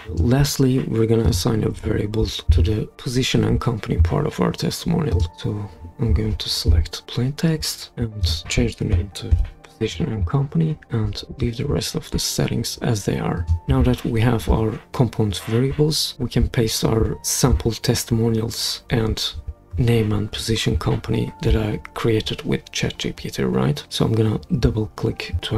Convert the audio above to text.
Lastly, we're going to assign a variable to the position and company part of our testimonial. So I'm going to select plain text and change the name to position and company and leave the rest of the settings as they are. Now that we have our component variables, we can paste our sample testimonials and name and position company that I created with ChatGPT, right? So I'm gonna double click to